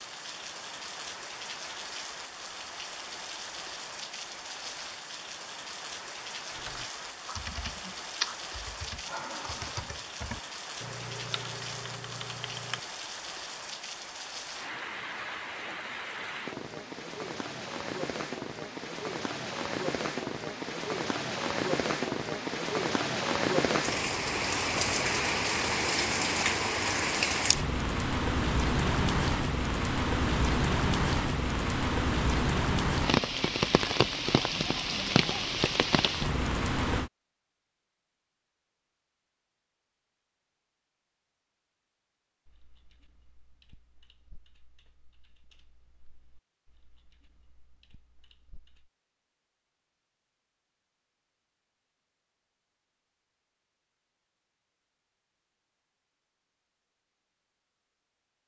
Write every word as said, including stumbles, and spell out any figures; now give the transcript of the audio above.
(no speech)